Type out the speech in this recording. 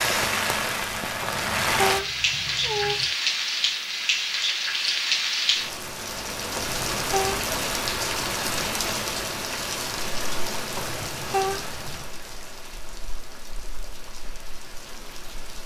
(no speech)